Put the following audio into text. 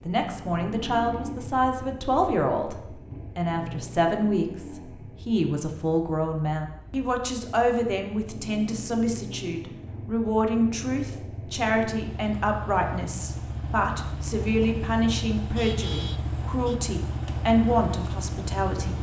The next morning the child was the size of a 12-year-old, and after 7 weeks he was a full-grown man. He watches over them with tender solicitude, rewarding truth, charity, and uprightness, but severely punishing perjury, cruelty, and want of hospitality.